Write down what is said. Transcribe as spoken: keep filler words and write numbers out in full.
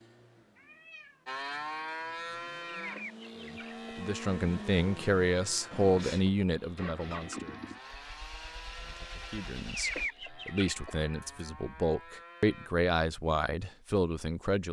Did this drunken thing, Curious, hold any unit of the metal monsters? Tetrahedrons, at least within its visible bulk. Great gray eyes wide, filled with incredulous